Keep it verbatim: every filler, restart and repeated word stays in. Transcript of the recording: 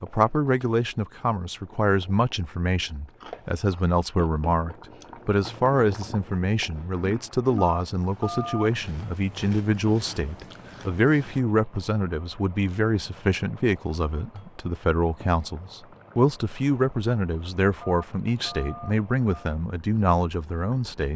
A proper regulation of commerce requires much information, as has been elsewhere remarked, but as far as this information relates to the laws and local situation of each individual state, a very few representatives would be very sufficient vehicles of it to the federal councils. Whilst a few representatives therefore from each state may bring with them a due knowledge of their own state,